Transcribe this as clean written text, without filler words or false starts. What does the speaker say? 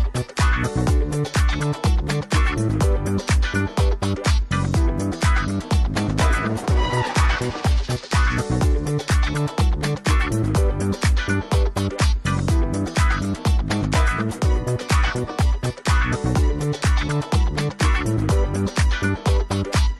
(no speech)